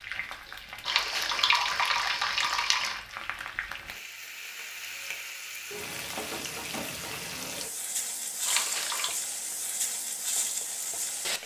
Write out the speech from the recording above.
(no speech)